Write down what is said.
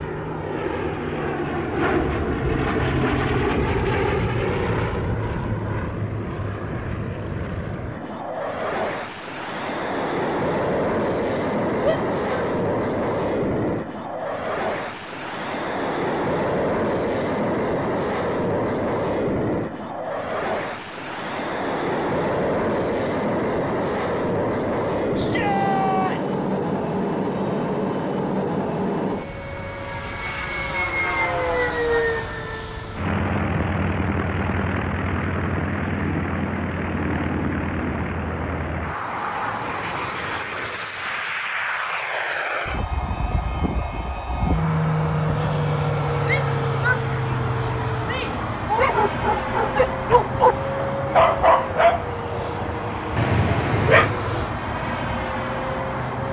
(no speech)